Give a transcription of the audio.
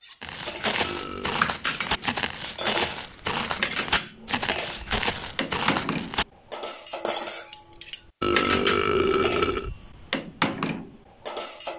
(no speech)